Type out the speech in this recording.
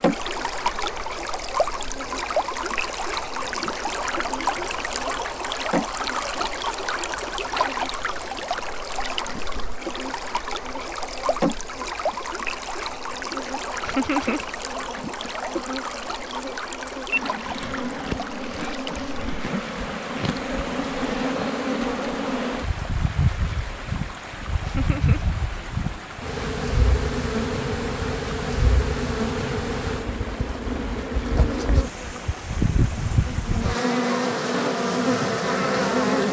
(no speech)